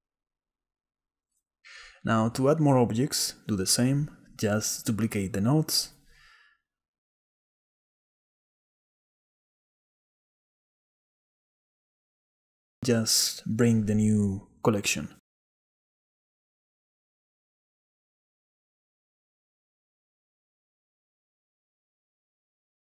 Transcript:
Now to add more objects, do the same, just duplicate the nodes. Just bring the new collection.